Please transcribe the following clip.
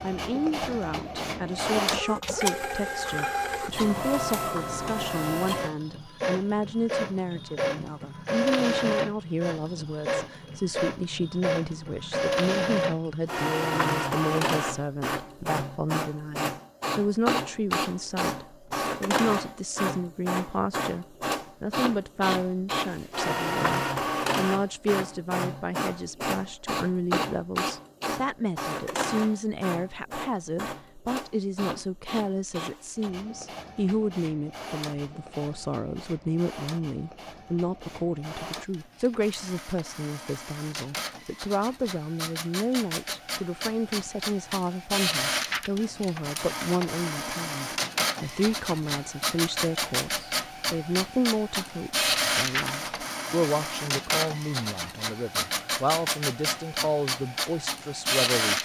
I'm aiming throughout at a sort of shot silk texture between philosophical discussion on the one hand and imaginative narrative on the other. Even when she might not hear a lover's words, so sweetly she denied his wish that the more he held her dear, the more her servant, that fond denial. There was not a tree within sight. There was not at this season green pasture. Nothing but fallow and turnips everywhere, and large fields divided by hedges plashed to unrelieved levels. That method assumes an air of haphazard, but it is not so careless as it seems. He who would name it the Lay of the Four Sorrows would name it wrongly, and not according to the truth. So gracious of person was this damsel, that throughout the realm there was no knight could refrain from setting his heart upon her, though he saw her but one only time. The three comrades have finished their course. They have nothing more to hope, We're watching the calm moonlight on the river, while from the distant halls the boisterous revelry